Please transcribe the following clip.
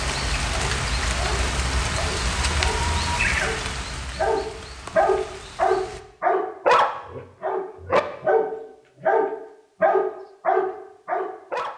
(no speech)